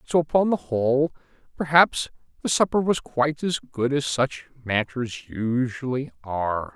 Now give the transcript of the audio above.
So upon the whole, perhaps the supper was quite as good as such matters usually are.